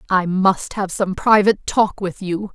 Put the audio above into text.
I must have some private talk with you.